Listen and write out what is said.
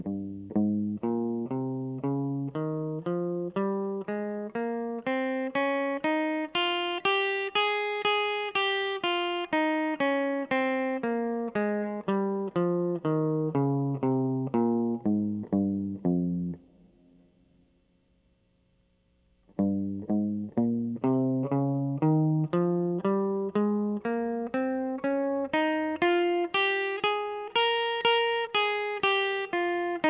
(no speech)